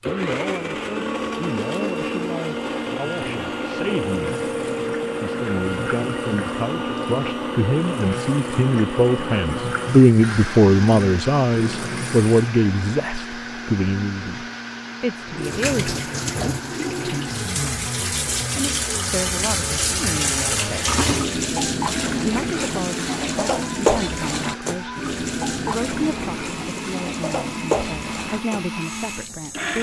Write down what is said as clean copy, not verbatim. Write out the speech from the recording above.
You know, I was saving this thing was jumped from the couch, rushed to him, and seized him with both hands. Doing it before the mother's eyes was what gave zest to the movie. It's to be a daily thing, right? And there's a lot of machinery out there. We have to develop the roasting of foxes with the has now become a separate branch.